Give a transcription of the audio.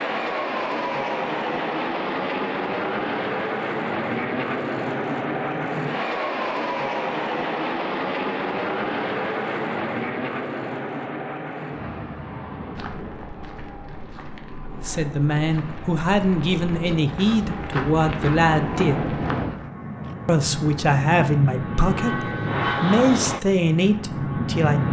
said the man who hadn't given any heed to what the lad did. "The purse which I have in my pocket may stay in it till I